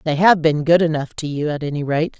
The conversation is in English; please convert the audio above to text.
They have been good enough to you, at any rate.